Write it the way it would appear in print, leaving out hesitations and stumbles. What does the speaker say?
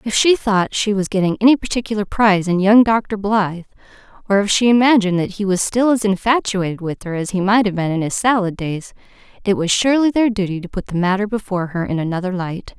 If she thought she was getting any particular prize in young Dr. Blythe, or if she imagined that he was still as infatuated with her as he might have been in his salad days, it was surely their duty to put the matter before her in another light.